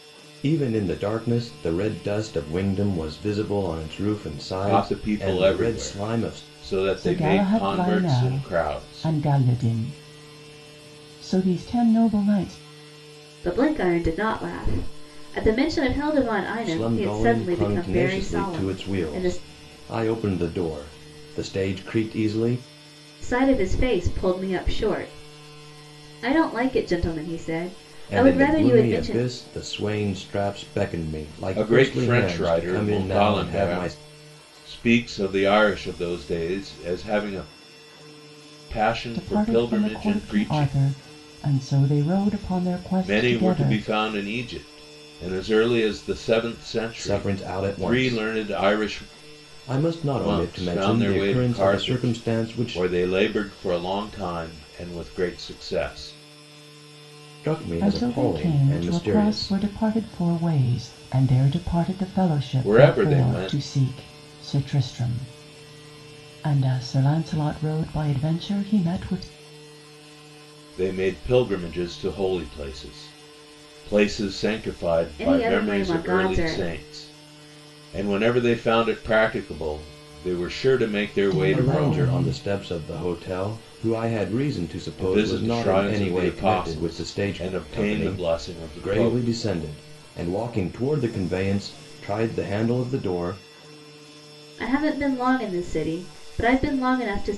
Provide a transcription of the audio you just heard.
Even in the darkness, the red dust of Wingdom was visible on its roof and sides, lots of people and the everywhere, red slime of... so that they made converts in crowds. And Galladin. So these 10 noble knights... The Blank Iron did not laugh. At the mention of Hilda von Einem, he had suddenly become very solemn. To its wheels. I opened the door. The stage creaked easily. The side of his face pulled me up short. I don't like it, gentlemen, he said. I would rather you had mentioned... Abyss, the swaying straps beckoned me, like a great French writer, Montalembert, speaks of the Irish of those days as having a passion for pilgrimage and preaching. Arthur, and so they rode upon their quest Many together. Were to be found in Egypt, and as early as the 7th century, out at 3 learned Irish I must not omit to mention the occurrence of a circumstance where they labored for a long time and with great success. Struck me as appalling and mysterious. Where departed 4 ways, and there departed the fellowship wherever they went to seek Sir Tristram. And as Sir Lancelot rode by adventure, he met with... They made pilgrimages to holy places, places sanctified by memories of early saints. And whenever they found it practicable, they were sure to make their way to Rome. On the steps of the hotel, who I had reason to suppose was not in any way connected with the stage and obtained the blessing of the gravely descended, and walking toward the conveyance, tried the handle of the door. I haven't been long in this city, but I've been long enough to